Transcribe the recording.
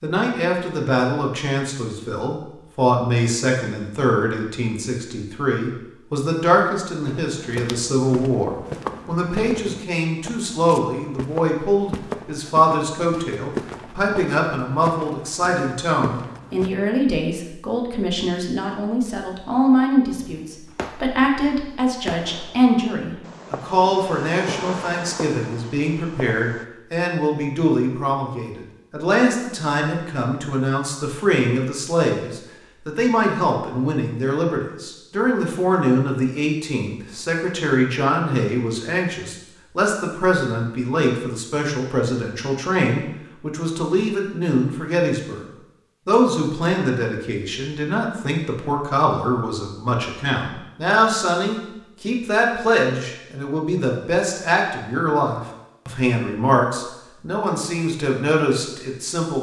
The night after the Battle of Chancellorsville, fought May 2nd and 3rd, 1863, was the darkest in the history of the Civil War. When the pages came too slowly, the boy pulled his father's coattail, piping up in a muffled, excited tone. In the early days, gold commissioners not only settled all mining disputes, but acted as judge and jury. A call for national thanksgiving is being prepared and will be duly promulgated. At last the time had come to announce the freeing of the slaves, that they might help in winning their liberties. During the forenoon of the 18th, Secretary John Hay was anxious lest the President be late for the special presidential train, which was to leave at noon for Gettysburg. Those who planned the dedication did not think the poor cobbler was of much account. "Now, sonny, keep that pledge, and it will be the best act of your life," offhand remarks. No one seems to have noticed its simple